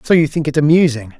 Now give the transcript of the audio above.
So you think it's amusing?